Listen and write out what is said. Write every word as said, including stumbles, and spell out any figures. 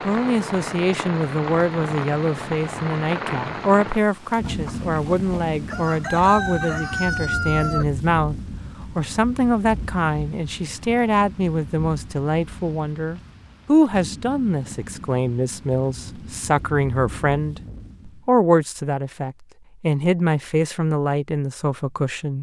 Her only association with the word was a yellow face and a nightcap, or a pair of crutches, or a wooden leg, or a dog with a decanter stand in his mouth, or something of that kind, and she stared at me with the most delightful wonder. "Who has done this?" exclaimed Miss Mills, succoring her friend, or words to that effect, and hid my face from the light in the sofa cushion.